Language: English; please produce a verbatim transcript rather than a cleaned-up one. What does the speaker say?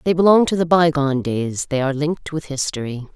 They belong to the bygone days. They are linked with history.